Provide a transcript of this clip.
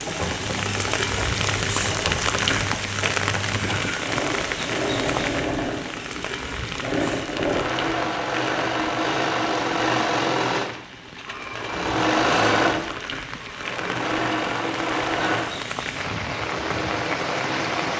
(no speech)